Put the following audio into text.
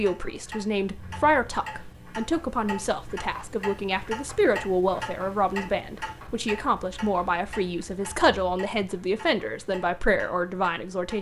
priest was named Friar Tuck, and took upon himself the task of looking after the spiritual welfare of Robin's band, which he accomplished more by a free use of his cudgel on the heads of the offenders than by prayer or divine exhortation.